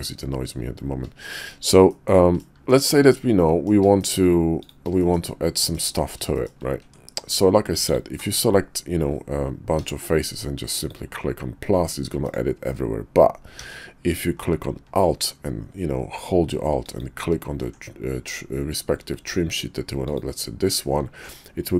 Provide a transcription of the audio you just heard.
It annoys me at the moment. So let's say that we want to add some stuff to it, right? So like I said, if you select a bunch of faces and just simply click on plus, it's gonna edit everywhere. But if you click on Alt and hold your Alt and click on the respective trim sheet that you want, let's say this one, it will